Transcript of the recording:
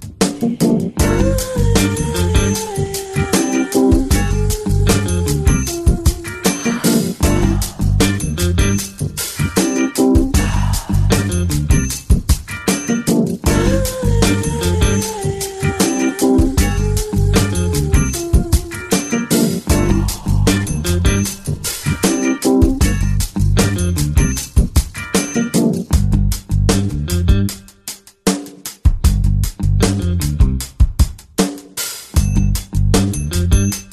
(no speech)